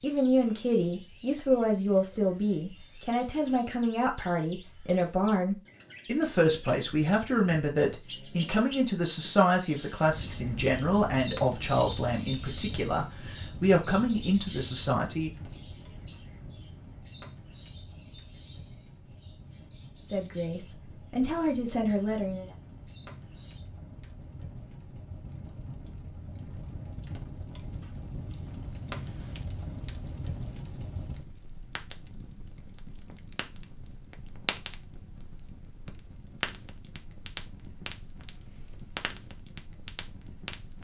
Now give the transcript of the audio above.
Even you and Kitty, youthful as you will still be, can attend my coming out party in a barn. In the first place, we have to remember that in coming into the society of the classics in general, and of Charles Lamb in particular, we are coming into the society, said Grace, and tell her to send her letter in.